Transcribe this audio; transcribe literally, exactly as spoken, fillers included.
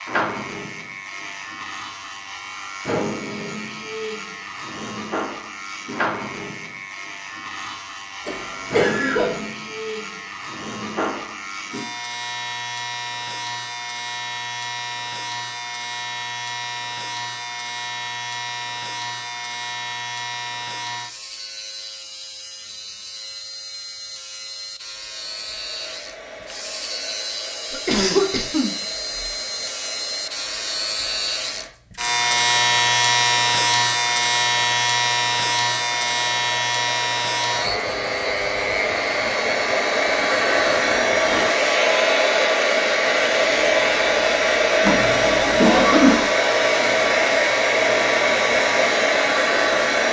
(no speech)